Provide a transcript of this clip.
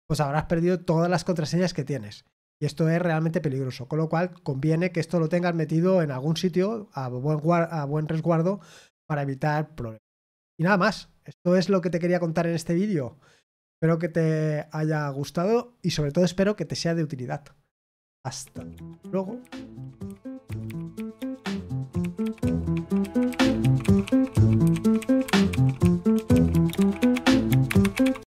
pues habrás perdido todas las contraseñas que tienes. Y esto es realmente peligroso, con lo cual conviene que esto lo tengas metido en algún sitio a buen resguardo para evitar problemas. Y nada más, esto es lo que te quería contar en este vídeo. Espero que te haya gustado y sobre todo espero que te sea de utilidad. Hasta luego.